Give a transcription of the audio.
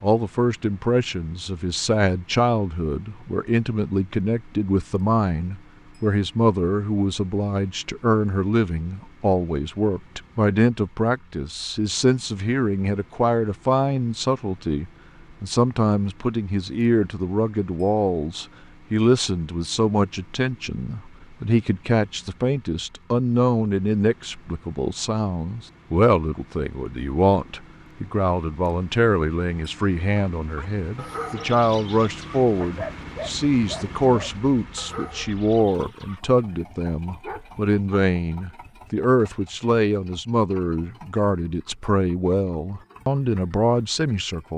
All the first impressions of his sad childhood were intimately connected with the mine, where his mother, who was obliged to earn her living, always worked. By dint of practice, his sense of hearing had acquired a fine subtlety, and sometimes putting his ear to the rugged walls, he listened with so much attention that he could catch the faintest, unknown and inexplicable sounds. "Well, little thing, what do you want?" he growled involuntarily, laying his free hand on her head. The child rushed forward, seized the coarse boots which she wore, and tugged at them, but in vain. The earth which lay on his mother guarded its prey well. In a broad semicircle